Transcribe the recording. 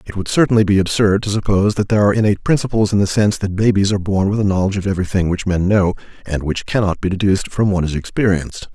It would certainly be absurd to suppose that there are innate principles in the sense that babies are born with a knowledge of everything which men know, and which cannot be deduced from what is experienced.